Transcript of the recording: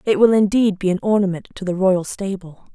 It will indeed be an ornament to the royal stable.